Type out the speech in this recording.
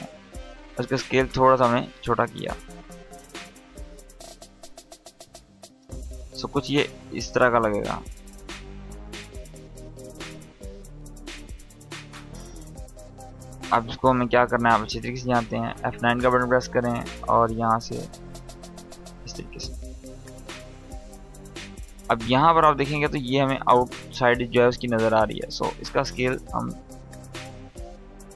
उसका स्केल थोड़ा सा हमने छोटा किया। सो कुछ ये इस तरह का लगेगा। अब इसको हमें क्या करना है, आप अच्छी तरीके से जानते हैं। F9 का बटन प्रेस करें और यहाँ से इस तरीके से। अब यहाँ पर आप देखेंगे तो ये हमें आउटसाइड जो है उसकी नज़र आ रही है। सो इसका स्केल हम